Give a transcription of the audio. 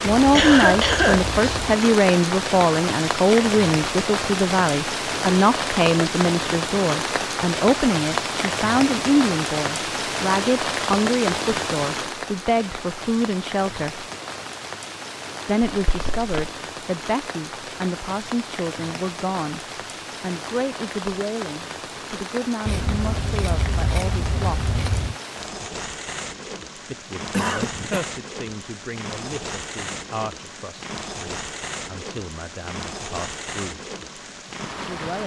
One autumn night, when the first heavy rains were falling and a cold wind whistled through the valley, a knock came at the minister's door, and opening it, he found an Indian boy, ragged, hungry and footsore, who begged for food and shelter. Then it was discovered that Becky and the parson's children were gone, and great was the bewailing, for the good man was much beloved by all his flock. It would be a cursed thing to bring the litter through the arch across the street until Madame had passed through.